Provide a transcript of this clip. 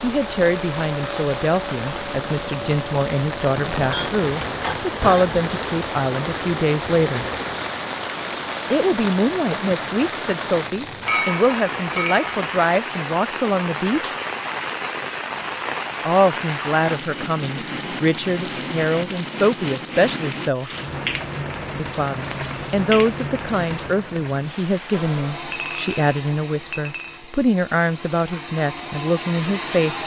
He had tarried behind in Philadelphia as Mr. Dinsmore and his daughter passed through, but followed them to Cape Island a few days later. "It will be moonlight next week," said Sophie, "and we'll have some delightful drives and walks along the beach." All seemed glad of her coming, Richard, Harold, and Sophie especially so. "Your father, and those of the kind earthly one he has given me," she added in a whisper, putting her arms about his neck and looking in his face